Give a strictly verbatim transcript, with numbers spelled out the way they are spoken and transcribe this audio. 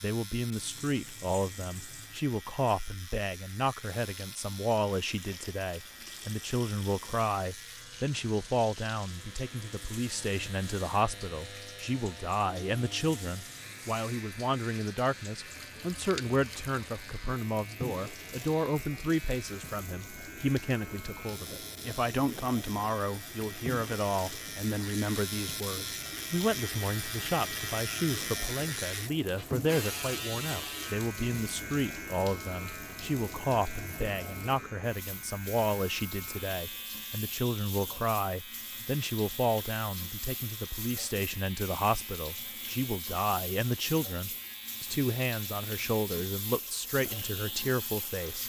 They will be in the street, all of them. She will cough and beg and knock her head against some wall as she did today, and the children will cry. Then she will fall down and be taken to the police station and to the hospital. She will die, and the children. While he was wandering in the darkness, uncertain where to turn from Kapernaumov's door, a door opened three paces from him. He mechanically took hold of it. If I don't come tomorrow, you'll hear of it all, and then remember these words. We went this morning to the shop to buy shoes for Polenka and Lita, for theirs are quite worn out. They will be in the street, all of them. She will cough and beg and knock her head against some wall as she did today, and the children will cry. Then she will fall down and be taken to the police station and to the hospital. She will die, and the children, his two hands on her shoulders, and looked straight into her tearful face.